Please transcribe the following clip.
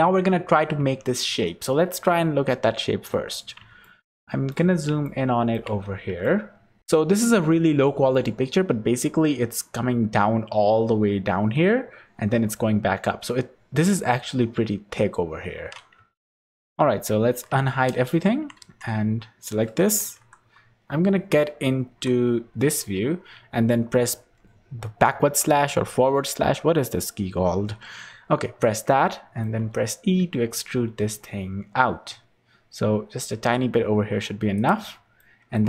Now we're going to try to make this shape. So let's try and look at that shape first. I'm going to zoom in on it over here. So this is a really low quality picture, but basically it's coming down all the way down here and then it's going back up. So this is actually pretty thick over here. All right, so let's unhide everything and select this. I'm going to get into this view and then press the backward slash or forward slash. What is this key called? Okay, press that and then press E to extrude this thing out. So just a tiny bit over here should be enough. And